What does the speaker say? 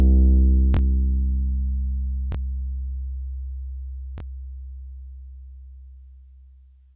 (no speech)